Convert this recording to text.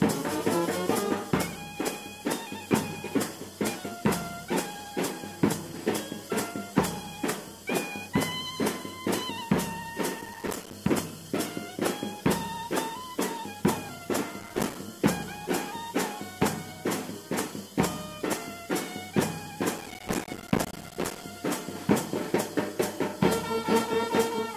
(no speech)